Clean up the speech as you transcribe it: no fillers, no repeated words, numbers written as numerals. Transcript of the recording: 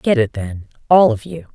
Get it then, all of you.